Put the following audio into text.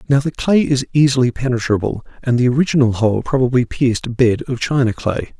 Now the clay is easily penetrable, and the original hole probably pierced a bed of china clay.